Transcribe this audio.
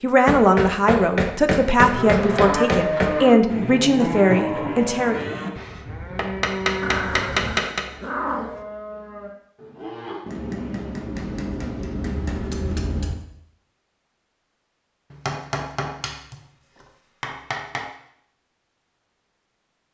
He ran along the high road, took the path he had before taken, and, reaching the ferry, interrogated.